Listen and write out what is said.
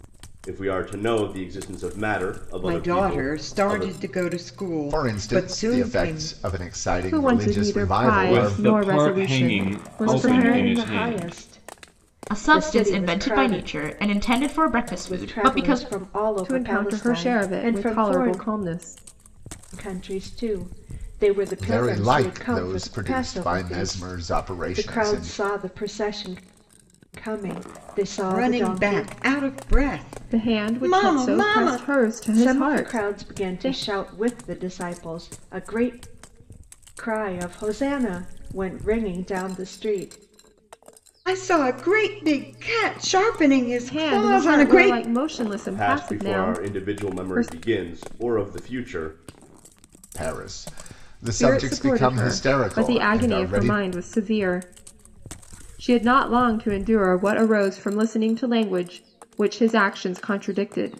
If we are to know of the existence of matter, of my daughter started to go to school. For instance, the effects of an exciting religious revival with the park hanging open in his hand. A substance invented by nature and intended for breakfast food, but because from all over to encounter her share of it and with tolerable calmness. Countries too. They were the very like those produced by Mesmer's operations. The crowd saw the procession coming. They saw running back, out of breath. The hand which had so pressed hers to his heart. Some of the crowds began to shout with the disciples. A great cry of Hosanna went ringing down the street. I saw a great big cat sharpening his claws on a great... like motionless and passive before now. Our individual memory begins, or of the future. Paris. The subjects become hysterical, but the agony of her mind was severe. She had not long to endure what arose from listening to language which his actions contradicted.